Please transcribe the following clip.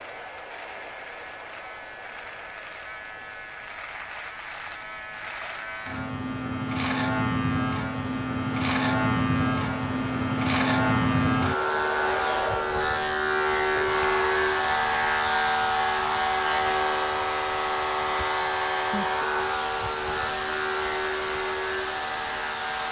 (no speech)